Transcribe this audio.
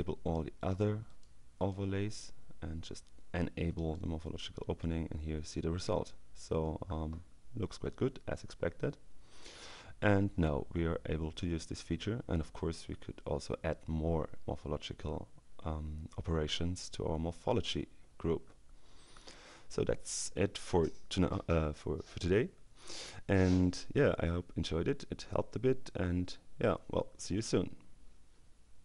Enable all the other overlays and just enable the morphological opening, and here you see the result. So looks quite good as expected. And now we are able to use this feature, and of course we could also add more morphological operations to our morphology group. So that's it for today. And yeah, I hope you enjoyed it. It helped a bit, and yeah, well, see you soon.